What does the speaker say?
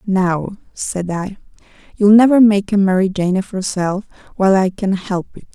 "Now," said I, "you'll never make a Mary Jane of yourself while I can help it.